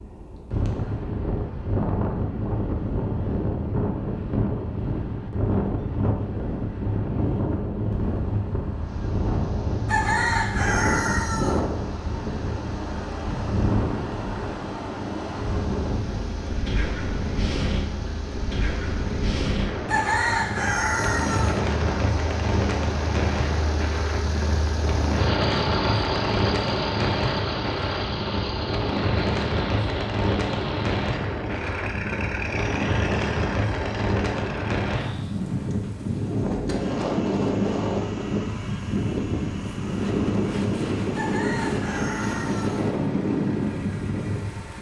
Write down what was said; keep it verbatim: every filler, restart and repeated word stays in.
(no speech)